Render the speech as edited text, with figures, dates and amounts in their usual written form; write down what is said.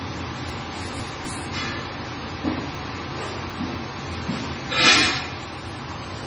(no speech)